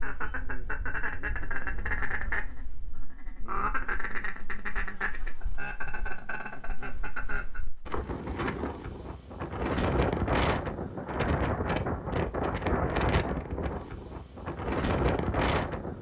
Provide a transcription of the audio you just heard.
(no speech)